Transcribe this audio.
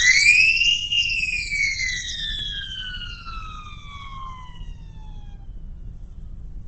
(no speech)